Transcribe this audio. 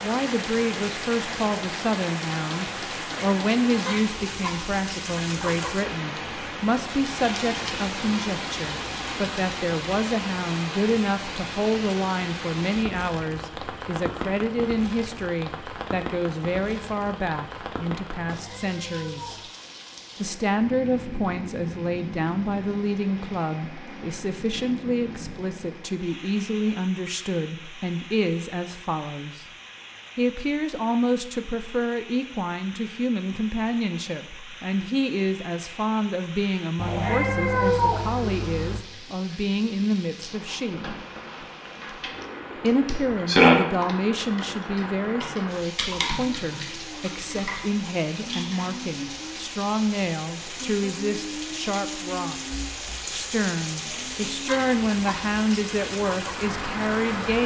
Why the breed was first called the Southern Hound, or when his use became practical in Great Britain, must be subject of conjecture, but that there was a hound good enough to hold the line for many hours is accredited in history that goes very far back into past centuries. The standard of points as laid down by the leading club is sufficiently explicit to be easily understood, and is as follows. He appears almost to prefer equine to human companionship, and he is as fond of being among horses as the collie is of being in the midst of sheep. In appearance, the Dalmatian should be very similar to a pointer, except in head and marking, strong nails to resist sharp rocks. Stern. The stern, when the hound is at work, is carried gaily.